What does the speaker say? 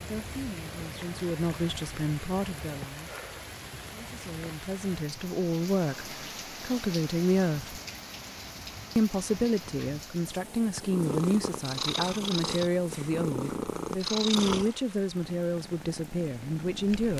There are few Christians who would not wish to spend part of their lives, necessary and pleasantest of all work, cultivating the earth. The impossibility of constructing a scheme of a new society out of the materials of the old, before we knew which of those materials would disappear and which endure,